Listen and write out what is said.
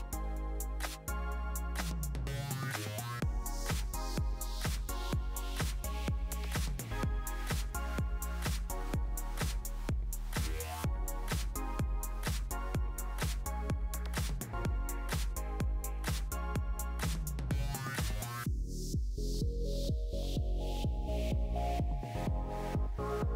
(no speech)